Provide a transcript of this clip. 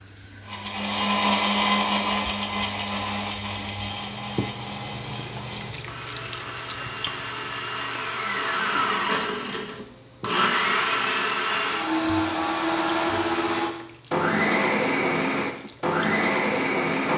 (no speech)